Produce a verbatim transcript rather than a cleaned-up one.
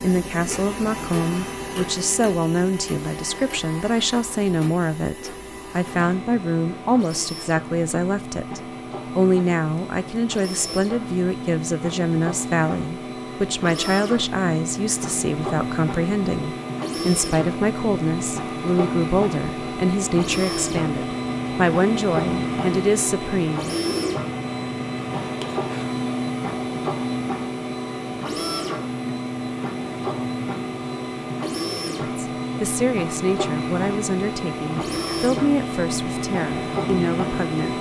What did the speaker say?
in the castle of Mâcon, which is so well known to you by description that I shall say no more of it. I found my room almost exactly as I left it, only now I can enjoy the splendid view it gives of the Gemenos Valley, which my childish eyes used to see without comprehending. In spite of my coldness, Louis grew bolder, and his nature expanded. My one joy, and it is supreme, the serious nature of what I was undertaking filled me at first with terror and no repugnance.